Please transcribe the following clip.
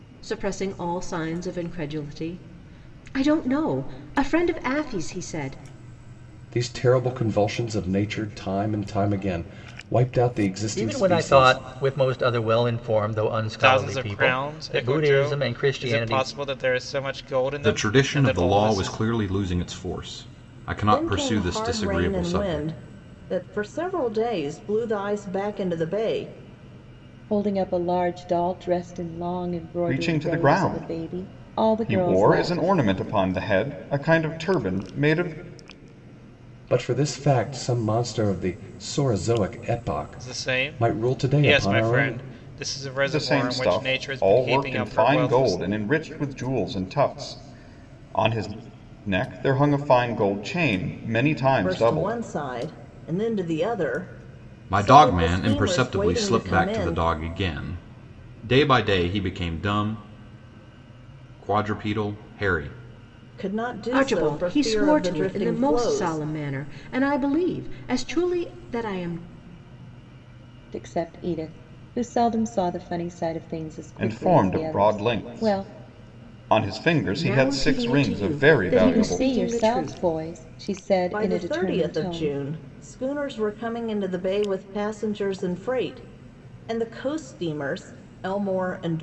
suppressing all signs of incredulity. "I don't know. A friend of Afy's, he said." These terrible convulsions of nature, time and time again, wiped out the existing species. Even when I thought, with most other well-informed though unscholarly people, that Buddhism and Christianity... Is it possible that there is so much gold in them? The tradition of the law was clearly losing its force. I cannot pursue this disagreeable subject. Wind that for several days blew the ice back into the bay. Holding up a large doll dressed in long embroidered reaching to the ground. Of a baby, all the girls he wore as an ornament upon the head, a kind of turban made of... But for this fact, some monster of the Saurozoic epoch might rule today yes, upon our friend. Own. This is a reservoir in which nature has been heaping up her wealth. All worked in fine gold and enriched with jewels and tufts. On his neck there hung a fine gold chain, many times doubled. First to one side, and then to the other. My dogman imperceptibly slipped back to the dog again. Day by day he became dumb, quadrupedal, hairy. Could not do Archibald, so he swore to me in the most solemn manner, and I believe, as truly, that I am... Except Edith, who seldom saw the funny side of things as quickly informed of broad lengths. Well, on his fingers he had 6 rings of very valuable... You see yourselves, boys, she said in a determined tone. By the 30th of June, schooners were coming into the bay with passengers and freight, and the coast steamers, Elmore and